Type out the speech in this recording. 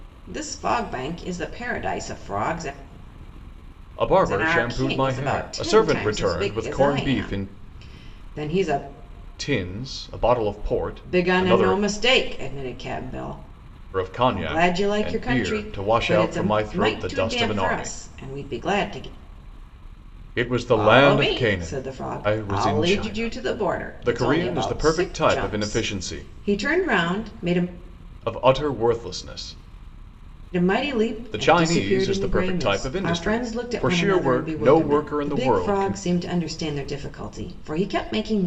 This fog bank is the paradise of frogs. A barber shampooed my hair. A servant returned with corned beef in tins, a bottle of port. Big on and no mistake, admitted Cap'n Bill. Of cognac glad you like your country, to wash out from my throat the dust of an army. And we'd be glad to get... It was the land of Canaan, said the frog. I'll lead you to the border. The Korean was the perfect type of inefficiency. He turned round, of utter worthlessness. A mighty leap. The Chinese is the perfect type of industry. For sheer work, no worker in the world. The big frog seemed to understand their difficulty, for he kept making